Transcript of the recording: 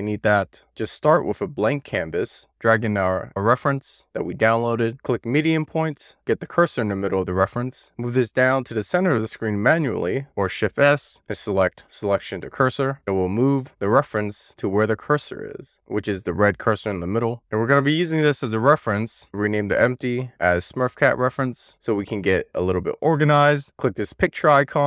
We need that. Just start with a blank canvas, drag in our reference that we downloaded, click median point, get the cursor in the middle of the reference, move this down to the center of the screen manually, or Shift S, and select selection to cursor. It will move the reference to where the cursor is, which is the red cursor in the middle. And we're going to be using this as a reference. Rename the empty as Smurfcat reference so we can get a little bit organized. Click this picture icon.